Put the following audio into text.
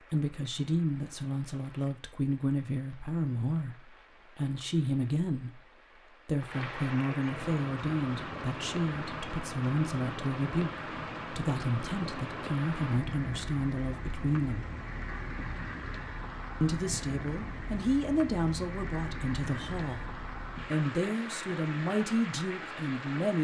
and because she deemed that Sir Launcelot loved Queen Guinevere paramour, and she him again. Therefore Queen Morgan le Fay ordained that shield to put Sir Launcelot to a rebuke, to that intent that King Arthur might understand the love between them. Into the stable, and he and the damsel were brought into the hall, and there stood a mighty duke and many